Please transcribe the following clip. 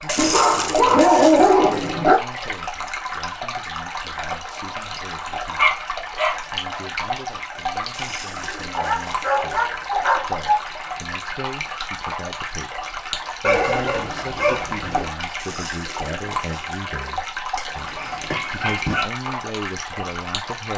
Because the only way was to get a lock of hair